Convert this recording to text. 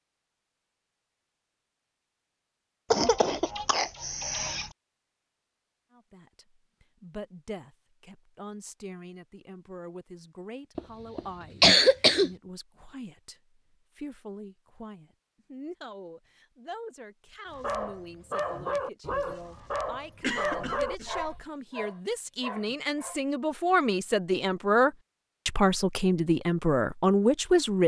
that. But Death kept on staring at the Emperor with his great hollow eyes, and it was quiet, fearfully quiet. No, those are cows mooing, said the little kitchen girl. I command that it shall come here this evening and sing before me, said the Emperor. Each parcel came to the Emperor, on which was written